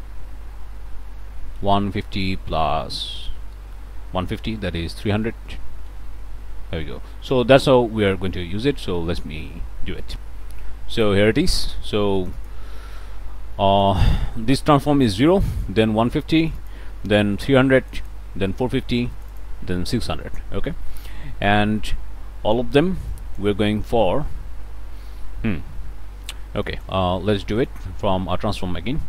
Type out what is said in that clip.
150 plus 150, that is 300. There we go. So that's how we are going to use it. So let me do it. So here it is. So this transform is 0, then 150, then 300, then 450, then 600. Okay, and all of them we're going for okay, let's do it from our transform again.